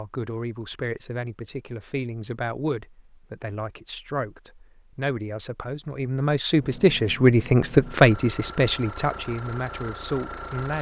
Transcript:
good or evil spirits have any particular feelings about wood, that they like it stroked. Nobody, I suppose, not even the most superstitious, really thinks that fate is especially touchy in the matter of salt in land.